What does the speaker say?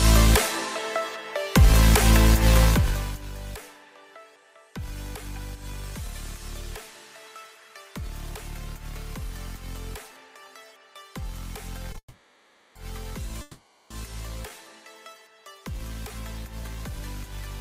(no speech)